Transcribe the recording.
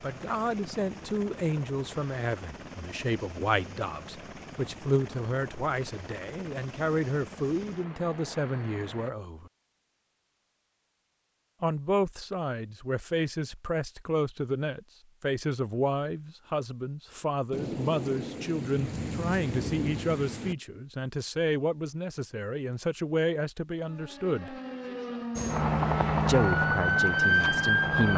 But God sent 2 angels from heaven in the shape of white doves, which flew to her twice a day, and carried her food until the 7 years were over. On both sides were faces pressed close to the nets, faces of wives, husbands, fathers, mothers, children, trying to see each other's features, and to say what was necessary in such a way as to be understood. "Jove!" cried J.T. Maston.